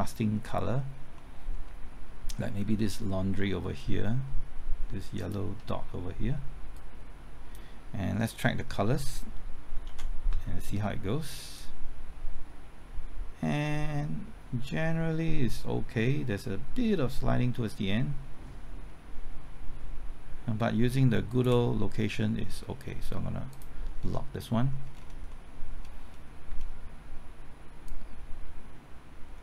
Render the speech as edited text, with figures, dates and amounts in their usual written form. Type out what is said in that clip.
contrasting color, like maybe this laundry over here, this yellow dot over here, and let's track the colors and see how it goes. And generally it's okay. There's a bit of sliding towards the end, but using the good old location is okay. So I'm gonna lock this one.